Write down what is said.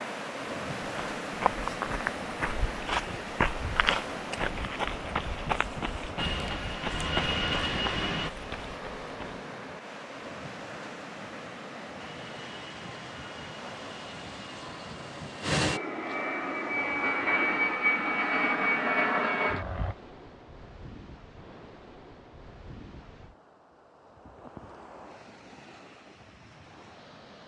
(no speech)